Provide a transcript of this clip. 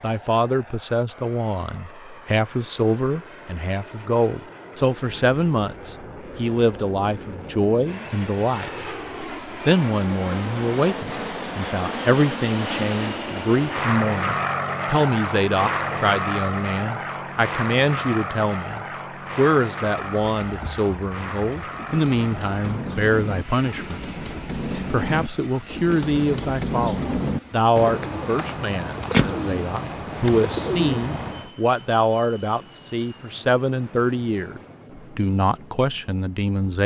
Thy father possessed a wand, half of silver and half of gold. So for 7 months he lived a life of joy and delight. Then one morning he awakened and found everything changed to grief and mourning. "Tell me, Zadok," cried the young man, "I command you to tell me, where is that wand of silver and gold? In the meantime bear thy punishment. Perhaps it will cure thee of thy folly." "Thou art the first man," said Zadok, "who has seen what thou art about to see for 37 years. Do not question the demon Zadok.